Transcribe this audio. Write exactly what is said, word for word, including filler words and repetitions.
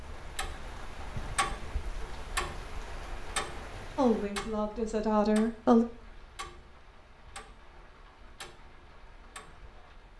Always loved as a daughter. A